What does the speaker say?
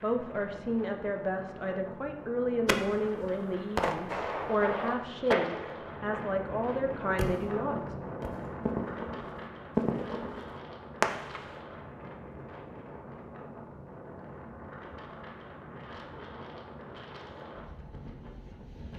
Both are seen at their best either quite early in the morning or in the evening, or in half shade, as like all their kind they do not